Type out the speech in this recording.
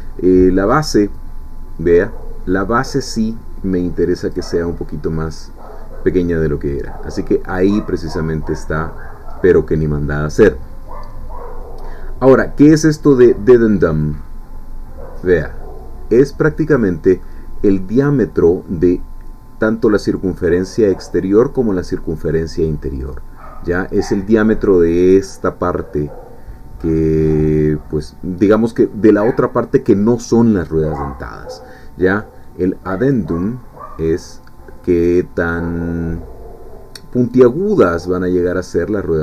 La base, vea, la base sí me interesa que sea un poquito más pequeña de lo que era. Así que ahí precisamente está, pero que ni mandada a hacer. Ahora, ¿qué es esto de dedendum? Vea, es prácticamente el diámetro de tanto la circunferencia exterior como la circunferencia interior. Ya es el diámetro de esta parte que, pues, digamos que de la otra parte que no son las ruedas dentadas. Ya el addendum es qué tan puntiagudas van a llegar a ser las ruedas